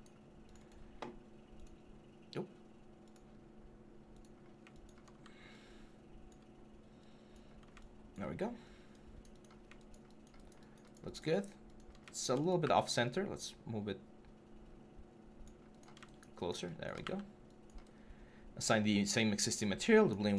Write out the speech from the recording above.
Nope. There we go. Looks good. It's a little bit off center. Let's move it closer. There we go. Assign the same existing material, doubling